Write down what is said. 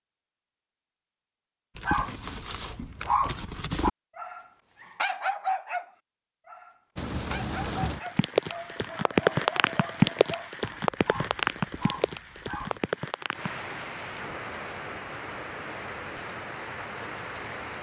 (no speech)